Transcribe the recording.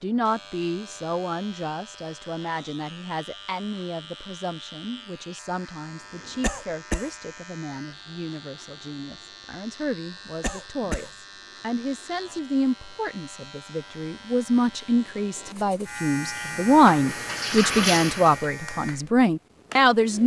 Do not be so unjust as to imagine that he has any of the presumption, which is sometimes the chief characteristic of a man of universal genius. Clarence Hervey was victorious, and his sense of the importance of this victory was much increased by the fumes of the wine, which began to operate upon his brain. Now there's